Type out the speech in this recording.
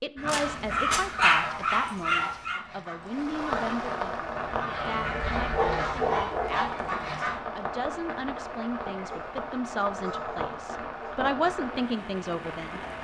It was as if I thought at that moment of a windy November evening that afterwards a dozen unexplained things would fit themselves into place. But I wasn't thinking things over then.